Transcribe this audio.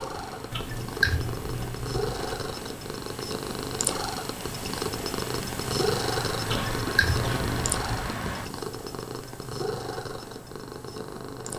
(no speech)